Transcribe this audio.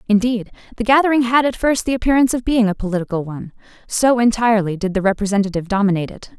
Indeed, the gathering had at first the appearance of being a political one. So entirely did the representative dominate it.